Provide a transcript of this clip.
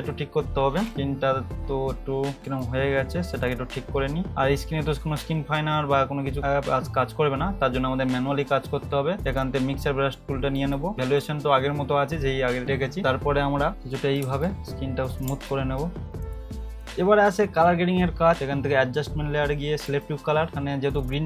একটু ঠিক করতে হবে। স্ক্রিনটা তো একটু কিরকম হয়ে গেছে সেটাকে একটু ঠিক করে নিই। আর স্ক্রিনে তো কোনো স্ক্রিন ফাইনার বা কোনো কিছু কাজ করবে না, তার জন্য আমাদের ম্যানুয়ালি কাজ করতে হবে। এখান থেকে মিক্সার ব্রাশ টুলটা নিয়ে নেবো। ভ্যালুয়েশন তো আগের মতো আছে যেই আগে রেখেছি। তারপরে আমরা কিছুটা এইভাবে স্ক্রিনটা স্মুথ করে নেব। এবারে আসে কালার গ্রেডিং এর কাজ। এখান থেকে অ্যাডজাস্টমেন্ট লেয়ারে গিয়ে সিলেক্টিভ কালার, এখানে যেহেতু গ্রিন